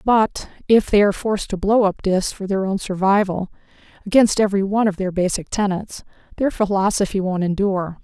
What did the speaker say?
But if they are forced to blow up discs for their own survival, against every one of their basic tenets, their philosophy won't endure.